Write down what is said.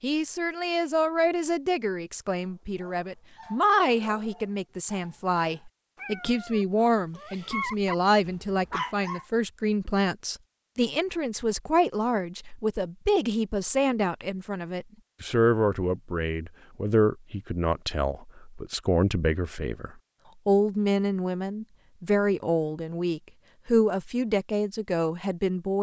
"He certainly is all right as a digger!" exclaimed Peter Rabbit. "My, how he can make the sand fly! It keeps me warm and keeps me alive until I can find the first green plants." The entrance was quite large, with a big heap of sand out in front of it. To serve or to upbraid, whether he could not tell, but scorned to beg her favor. Old men and women, very old and weak, who a few decades ago had been boys